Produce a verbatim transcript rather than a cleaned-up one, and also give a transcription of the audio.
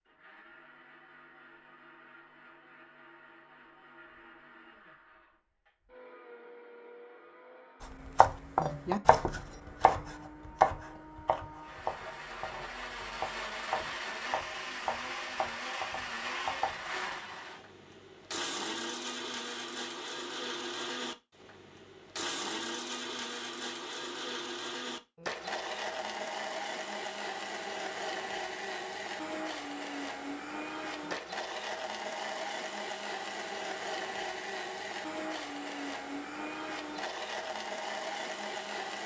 Yeah.